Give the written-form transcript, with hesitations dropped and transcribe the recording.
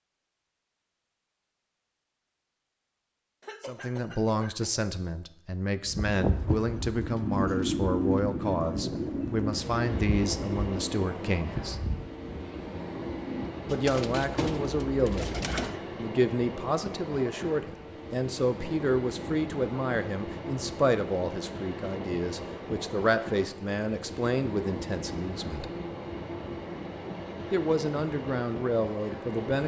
Something that belongs to sentiment, and makes men willing to become martyrs for a royal cause. We must find these among the Stuart kings. But young Lackland was a real man, McGivney positively assured him, and so Peter was free to admire him in spite of all his freak ideas, which the rat-faced man explained with intense amusement. There was an underground railroad for the benefit